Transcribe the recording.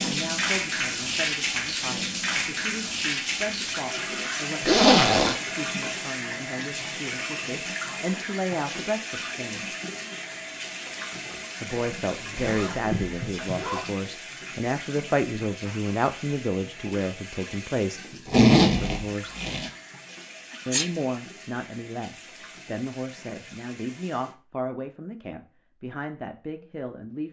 And now hold the title and set it upon the fire. And proceeded to spread the cloth or whatever institution of carrying by which she assisted, and to lay out the breakfast things. The boy felt very badly that he had lost his horse, and after the fight was over he went out from the village to where it had taken place, and looked for his horse. Any more, not any less. Then the horse said, "Now lead me off, far away from the camp, behind that big hill, and leave